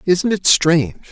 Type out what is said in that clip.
Isn't it strange